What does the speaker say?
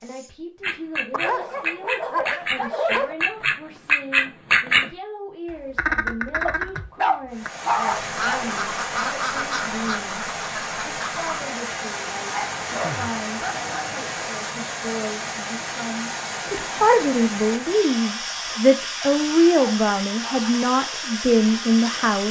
And I peeped into the window sill, and sure enough were seen the yellow ears of the mildewed corn, all shiny and sparkling green. The strawberry bushes light, the pines quite sure his boy had come. Could hardly believe that a real brownie had not been in the house.